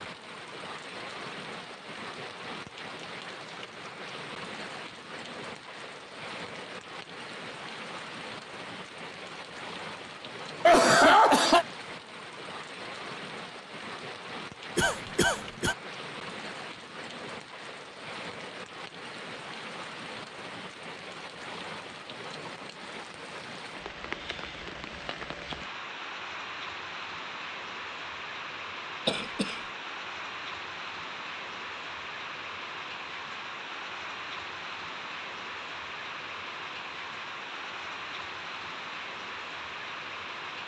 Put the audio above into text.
(no speech)